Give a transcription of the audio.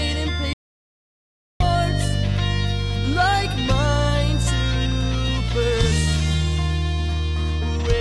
(no speech)